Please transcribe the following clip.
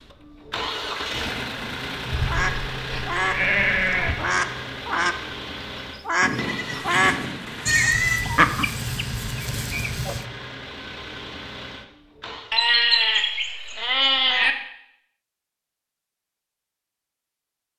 (no speech)